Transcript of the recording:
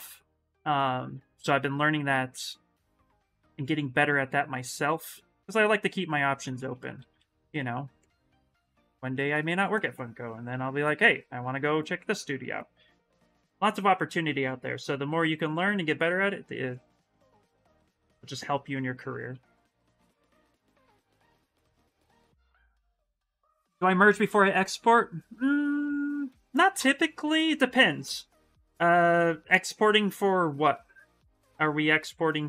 So I've been learning that and getting better at that myself, because I like to keep my options open. You know, one day I may not work at Funko, and then I'll be like, hey, I want to go check this studio out. Lots of opportunity out there. So the more you can learn and get better at it, it'll just help you in your career. Do I merge before I export? Not typically. It depends. Exporting for what? Are we exporting